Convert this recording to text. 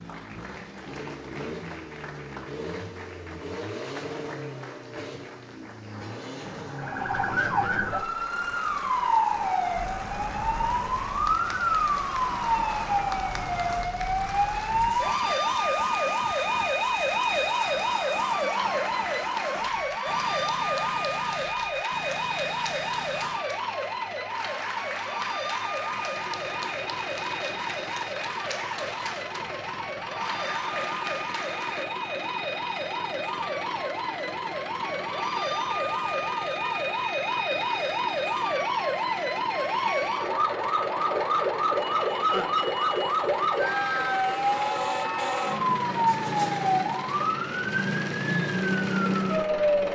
(no speech)